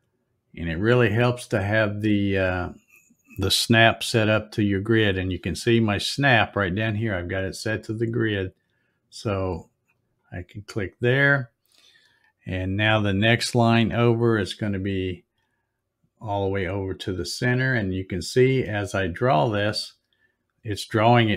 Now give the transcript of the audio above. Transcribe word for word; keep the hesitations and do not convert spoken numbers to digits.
And it really helps to have the, uh, the snap set up to your grid. And you can see my snap right down here. I've got it set to the grid. So I can click there. And now the next line over is going to be all the way over to the center. And you can see as I draw this, it's drawing it